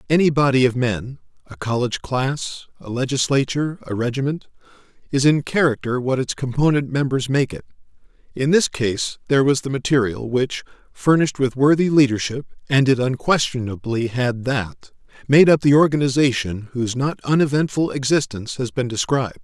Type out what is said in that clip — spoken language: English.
Any body of men, a college class, a legislature, a regiment, is in character what its component members make it. In this case, there was the material which, furnished with worthy leadership, and it unquestionably had that, made up the organization whose not uneventful existence has been described.